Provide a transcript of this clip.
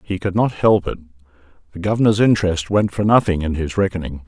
He could not help it. The governor's interest went for nothing in his reckoning.